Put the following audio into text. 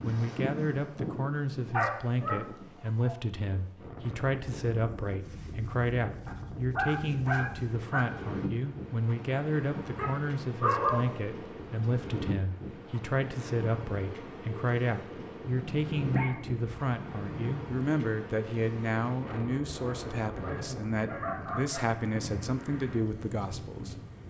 When we gathered up the corners of his blanket and lifted him, he tried to sit upright, and cried out, "You're taking me to the front, aren't you?" When we gathered up the corners of his blanket and lifted him, he tried to sit upright, and cried out, "You're taking me to the front, aren't you?" He remembered that he had now a new source of happiness, and that this happiness had something to do with the Gospels.